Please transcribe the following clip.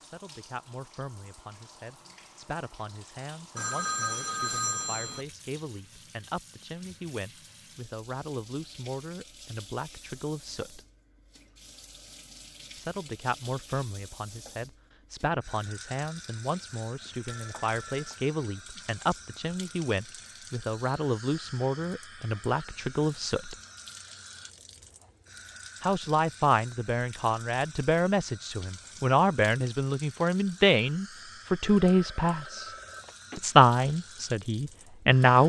settled the cap more firmly upon his head, spat upon his hands, and once more, stooping in the fireplace, gave a leap, and up the chimney he went, with a rattle of loose mortar and a black trickle of soot. Settled the cap more firmly upon his head, spat upon his hands, and once more, stooping in the fireplace, gave a leap, and up the chimney he went, with a rattle of loose mortar and a black trickle of soot. How shall I find the Baron Conrad to bear a message to him, when our Baron has been looking for him in vain for 2 days past? "It's thine," said he, "and now